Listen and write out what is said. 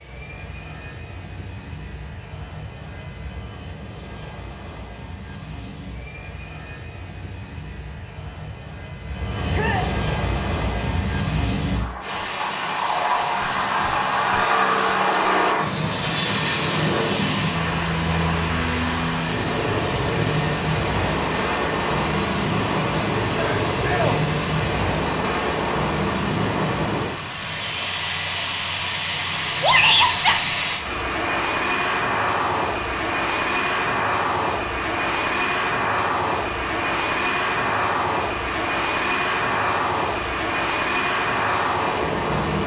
(no speech)